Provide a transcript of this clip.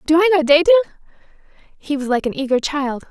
Do I not date him?" He was like an eager child,